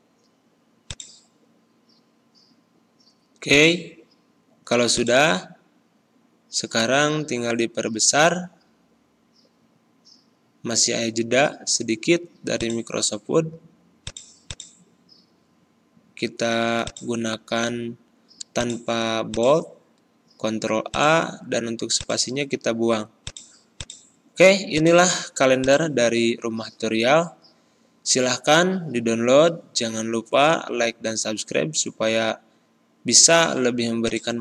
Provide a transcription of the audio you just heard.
Oke, kalau sudah, sekarang tinggal diperbesar. Masih ada jeda sedikit dari Microsoft Word. Kita gunakan tanpa bold, Ctrl A, dan untuk spasinya kita buang. Oke, inilah kalender dari Rumah Tutorial. Silahkan di-download, jangan lupa like dan subscribe supaya bisa lebih memberikan